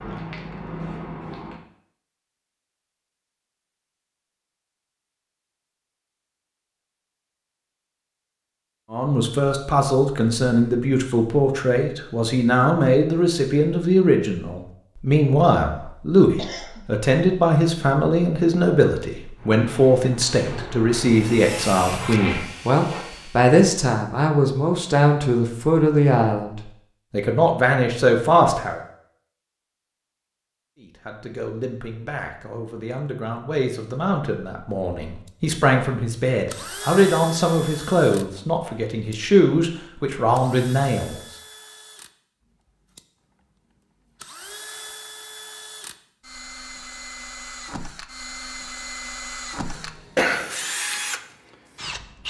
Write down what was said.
John was first puzzled concerning the beautiful portrait. Was he now made the recipient of the original? Meanwhile, Louis, attended by his family and his nobility, went forth in state to receive the exiled queen. Well, by this time I was most down to the foot of the island. They could not vanish so fast, however. Feet had to go limping back over the underground ways of the mountain that morning. He sprang from his bed, hurried on some of his clothes, not forgetting his shoes, which were armed with nails.